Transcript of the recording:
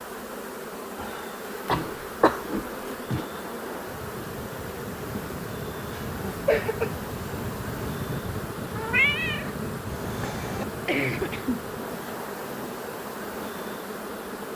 (no speech)